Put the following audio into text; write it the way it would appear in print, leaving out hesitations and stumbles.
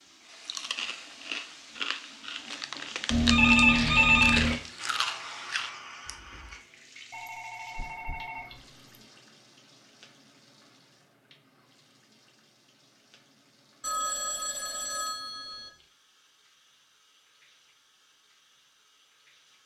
(no speech)